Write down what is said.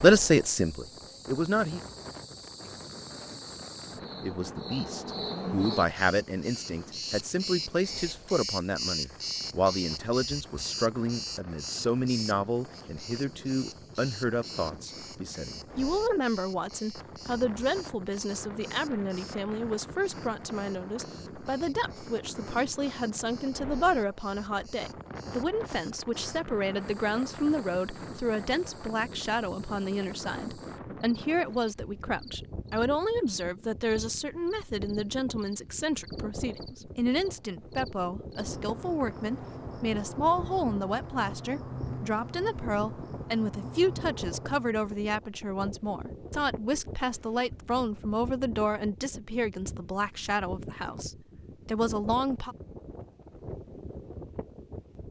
Let us say it simply. It was not he. It was the beast, who, by habit and instinct, had simply placed his foot upon that money, while the intelligence was struggling amid so many novel and hitherto unheard-of thoughts besetting. You will remember, Watson, how the dreadful business of the Abernethy family was first brought to my notice by the depth which the parsley had sunk into the butter upon a hot day. The wooden fence which separated the grounds from the road threw a dense black shadow upon the inner side, and here it was that we crouched. I would only observe that there is a certain method in the gentleman's eccentric proceedings. In an instant, Beppo, a skillful workman, made a small hole in the wet plaster, dropped in the pearl, and with a few touches covered over the aperture once more. Saw it whisk past the light thrown from over the door and disappear against the black shadow of the house. There was a long pause.